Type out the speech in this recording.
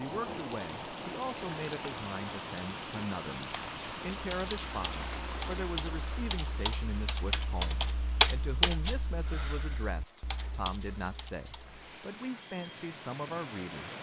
he worked away, he also made up his mind to send another message, in care of his father, for there was a receiving station in the Swift home, and to whom this message was addressed Tom did not say, but we fancy some of our readers